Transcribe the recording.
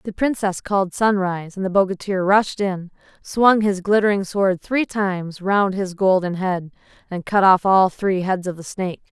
The princess called sunrise, and the bogatyr rushed in, swung his glittering sword 3 times round his golden head, and cut off all 3 heads of the snake.